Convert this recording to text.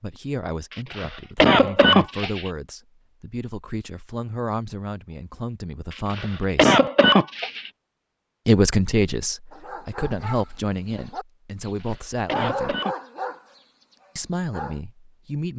But here I was interrupted without waiting for any further words. The beautiful creature flung her arms around me and clung to me with a fond embrace. It was contagious. I could not help joining in, and so we both sat laughing. You smile at me. You meet